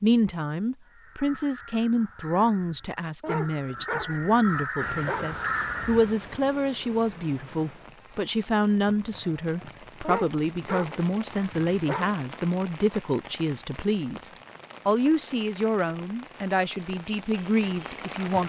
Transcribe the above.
Meantime, princes came in throngs to ask in marriage this wonderful princess, who was as clever as she was beautiful, but she found none to suit her, probably because the more sense a lady has, the more difficult she is to please. All you see is your own, and I should be deeply grieved if you want